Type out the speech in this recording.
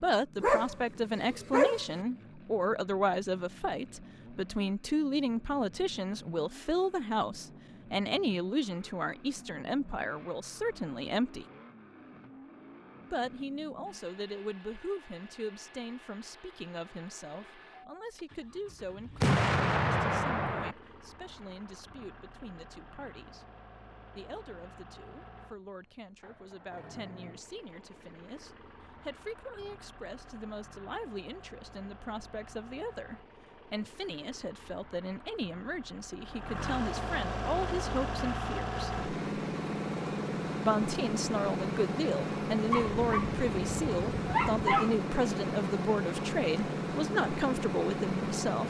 but the prospect of an explanation, or otherwise of a fight, between two leading politicians will fill the House, and any allusion to our Eastern Empire will certainly empty. But he knew also that it would behoove him to abstain from speaking of himself, unless he could do so in confidence to some point, especially in dispute between the two parties. The elder of the two, for Lord Cantrip was about 10 years senior to Phineas, had frequently expressed the most lively interest in the prospects of the other, and Phineas had felt that in any emergency he could tell his friend all his hopes and fears. Bonteen snarled a good deal, and the new Lord Privy Seal thought that the new president of the Board of Trade was not comfortable within himself,